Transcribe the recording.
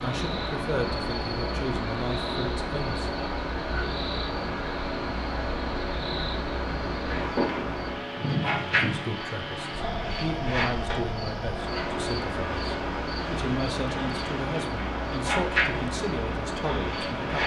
I should have preferred to think he had chosen the knife for its ends. These good Trappists, even when I was doing my best to sympathise, putting my sentiments to the husband, and sought to conciliate his tolerance with the